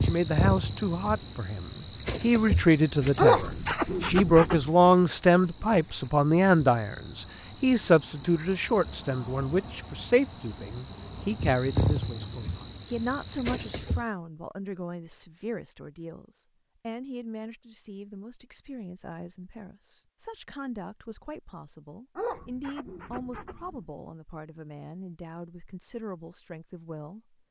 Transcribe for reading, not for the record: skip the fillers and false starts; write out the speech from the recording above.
made the house too hot for him. He retreated to the tavern. She broke his long-stemmed pipes upon the andirons. He substituted a short-stemmed one, which, for safekeeping, he carried in his waistcoat pocket. He had not so much as frowned while undergoing the severest ordeals, and he had managed to deceive the most experienced eyes in Paris. Such conduct was quite possible, indeed almost probable on the part of a man endowed with considerable strength of will,